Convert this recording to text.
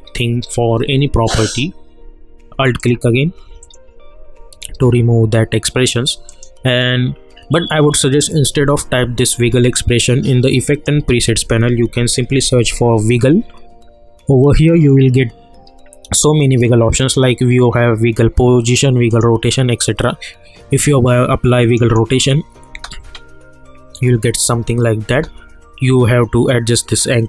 thing for any property, alt click again to remove that expressions. But I would suggest, instead of type this wiggle expression in the effect and presets panel, you can simply search for wiggle. Over here you will get so many wiggle options, like you have wiggle position, wiggle rotation, etc. If you apply wiggle rotation, you'll get something like that. You have to adjust this